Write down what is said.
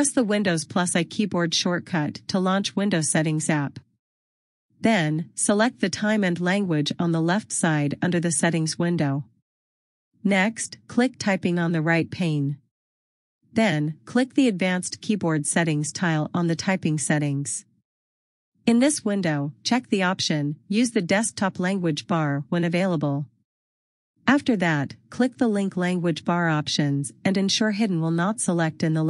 Press the Windows + I keyboard shortcut to launch Windows Settings app. Then, select the time and language on the left side under the Settings window. Next, click Typing on the right pane. Then, click the Advanced Keyboard Settings tile on the Typing settings. In this window, check the option, Use the desktop language bar when available. After that, click the Link Language bar options and ensure Hidden will not select in the